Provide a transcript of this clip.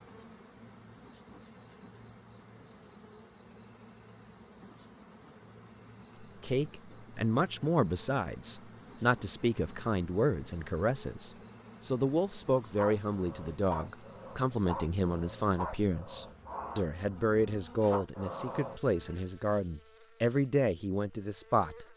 cake, and much more besides, not to speak of kind words and caresses. So the wolf spoke very humbly to the dog, complimenting him on his fine appearance. Caesar had buried his gold in a secret place in his garden. Every day he went to this spot